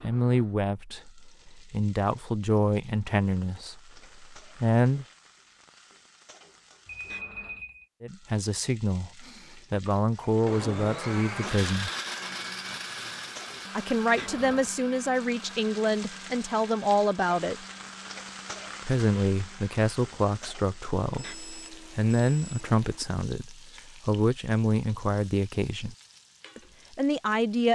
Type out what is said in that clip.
Emily wept in doubtful joy and tenderness, and it as a signal that Valancourt was about to leave the prison. I can write to them as soon as I reach England and tell them all about it. Presently, the castle clock struck 12, and then a trumpet sounded, of which Emily inquired the occasion. And the idea